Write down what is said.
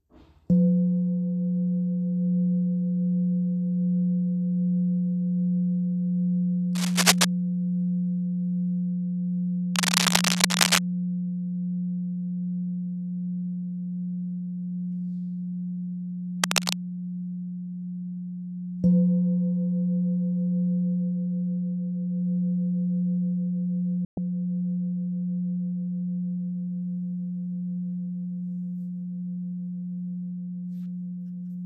(no speech)